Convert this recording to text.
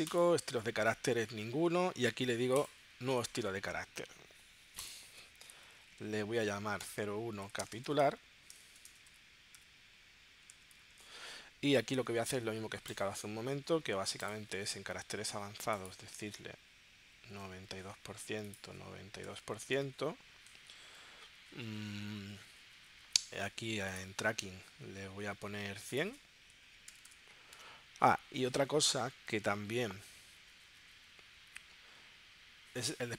estilos de caracteres ninguno, y aquí le digo nuevo estilo de carácter. Le voy a llamar 01 capitular. Y aquí lo que voy a hacer es lo mismo que he explicado hace un momento, que básicamente es en caracteres avanzados decirle 92%, 92%. Aquí en tracking le voy a poner 100. Y otra cosa que también es